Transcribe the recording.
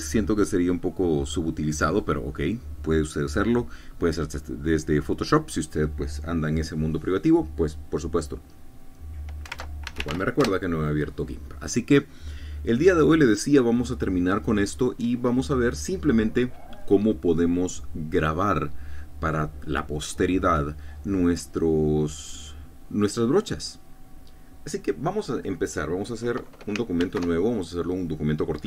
siento que sería un poco subutilizado, pero ok, puede usted hacerlo. Puede ser desde Photoshop, si usted pues anda en ese mundo privativo, pues por supuesto. Lo cual me recuerda que no he abierto GIMP. Así que el día de hoy le decía, vamos a terminar con esto y vamos a ver simplemente cómo podemos grabar para la posteridad nuestras brochas. Así que vamos a empezar, vamos a hacer un documento nuevo, vamos a hacerlo un documento cortito.